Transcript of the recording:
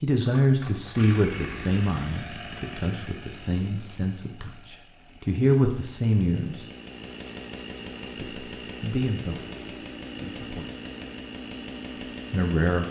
He desires to see with the same eyes, to touch with the same sense of touch, to hear with the same ears, to be enveloped in support. In a rare